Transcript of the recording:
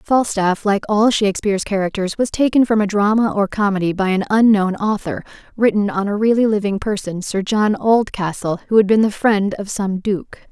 Falstaff, like all Shakespeare's characters, was taken from a drama or comedy by an unknown author, written on a really living person, Sir John Oldcastle, who had been the friend of some duke.